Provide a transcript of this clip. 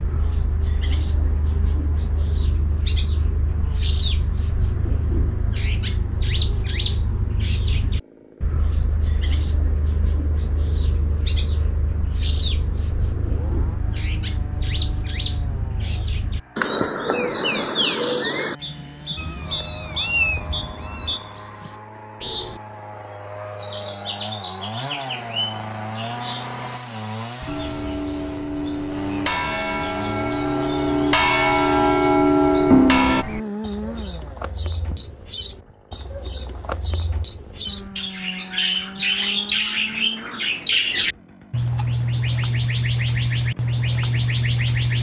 (no speech)